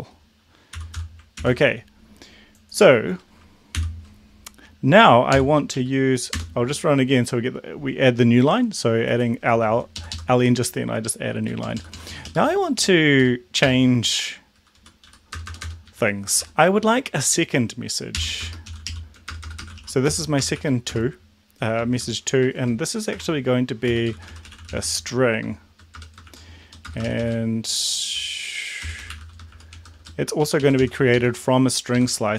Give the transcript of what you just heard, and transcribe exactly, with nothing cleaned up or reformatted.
Okay, so now I want to use, I'll just run again so we get the, we add the new line. So adding L L N just then, I just add a new line. Now I want to change things. I would like a second message. So this is my second two, uh, message two, and this is actually going to be a string. And it's also going to be created from a string slice.